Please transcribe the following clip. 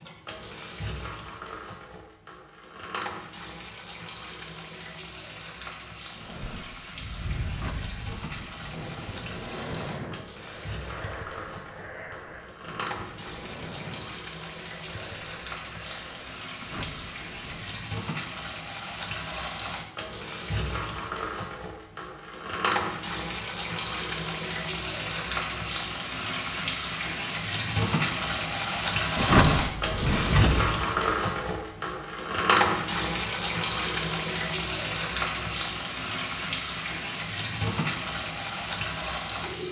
(no speech)